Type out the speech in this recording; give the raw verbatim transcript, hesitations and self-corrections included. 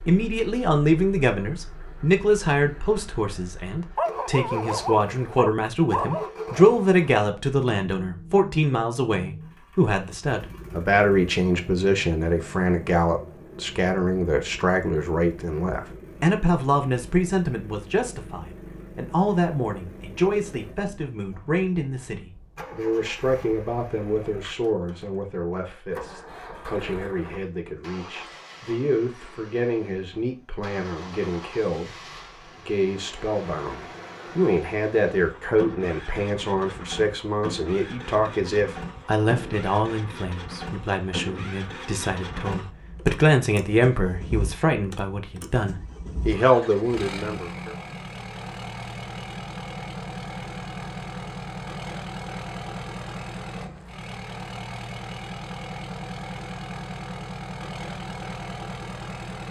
Immediately on leaving the governor's, Nicholas hired post horses and, taking his squadron quartermaster with him, drove at a gallop to the landowner fourteen miles away, who had the stud. A battery changed position at a frantic gallop, scattering the stragglers right and left. Anna Pavlovna's presentiment was justified, and all that morning a joyously festive mood reigned in the city. They were striking about them with their swords and with their left fists, punching every head they could reach. The youth, forgetting his neat plan of getting killed, gazed spellbound. You ain't had that there coat and them pants on for six months, and yet you talk as if... I left it all in flames, replied Michaud in a decided tone. But glancing at the Emperor, he was frightened by what he had done. He held the wounded member.